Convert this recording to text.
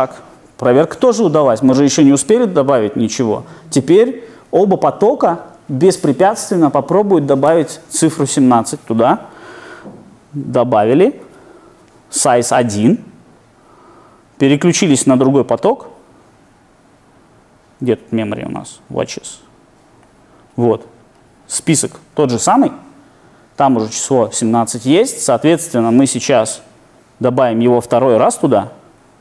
Так, проверка тоже удалась. Мы же еще не успели добавить ничего. Теперь оба потока беспрепятственно попробуют добавить цифру 17 туда. Добавили. Size 1. Переключились на другой поток. Где тут memory у нас? Watches. Вот. Список тот же самый. Там уже число 17 есть. Соответственно, мы сейчас добавим его второй раз туда.